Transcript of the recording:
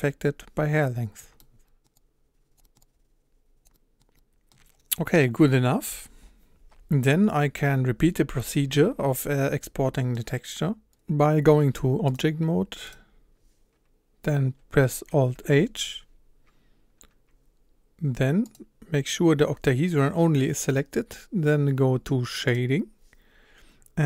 affected by hair length. Okay, good enough. And then I can repeat the procedure of exporting the texture by going to object mode, then press Alt-H, then make sure the octahedron only is selected, then go to shading